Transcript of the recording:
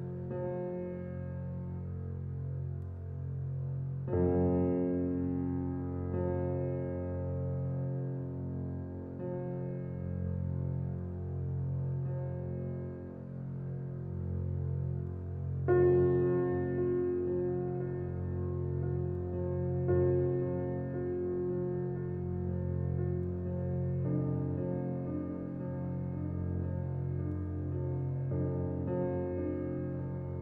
(no speech)